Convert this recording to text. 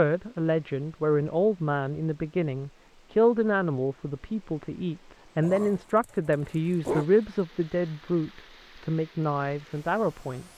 heard a legend where an old man in the beginning killed an animal for the people to eat, and then instructed them to use the ribs of the dead brute to make knives and arrow points.